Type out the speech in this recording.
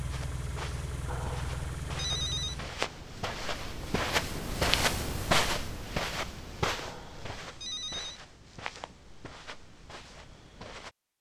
(no speech)